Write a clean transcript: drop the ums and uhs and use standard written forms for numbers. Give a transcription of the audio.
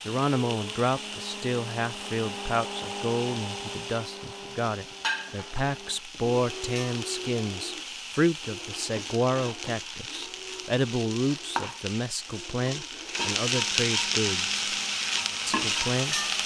Geronimo dropped the still half-filled pouch of gold into the dust and forgot it. Their packs bore tanned skins, fruit of the saguaro cactus, edible roots of the mescal plant, and other trade goods. The mescal plant